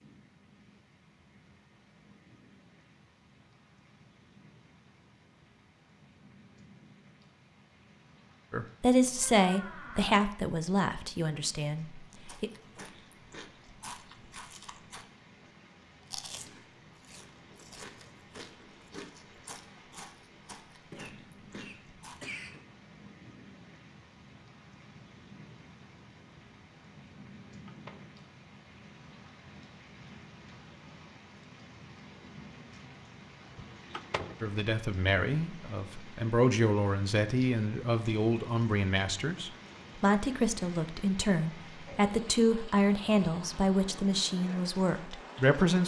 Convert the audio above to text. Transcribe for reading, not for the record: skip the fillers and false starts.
Sure. That is to say, the half that was left, you understand? Of the death of Mary, of Ambrogio Lorenzetti, and of the old Umbrian masters. Monte Cristo looked in turn at the two iron handles by which the machine was worked. Represents